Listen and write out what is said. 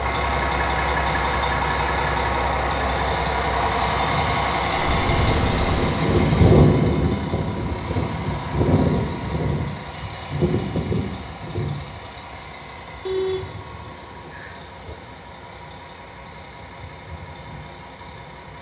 (no speech)